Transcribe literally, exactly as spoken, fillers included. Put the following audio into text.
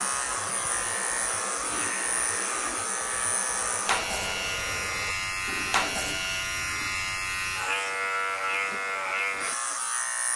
(no speech)